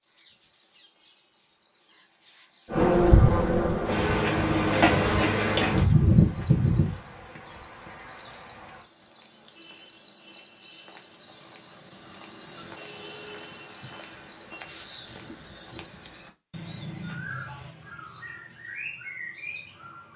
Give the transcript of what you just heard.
(no speech)